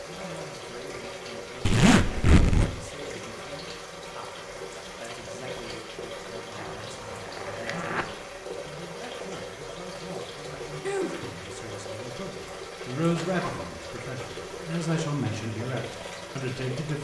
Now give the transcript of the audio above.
Rose rapidly, professional, as I shall mention hereafter, undertaken to